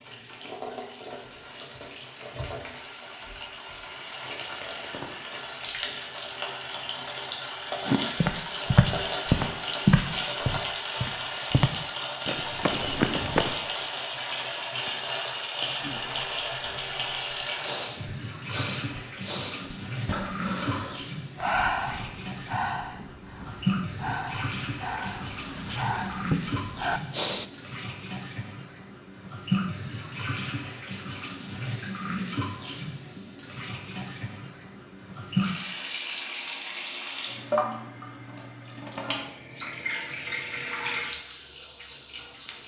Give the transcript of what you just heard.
(no speech)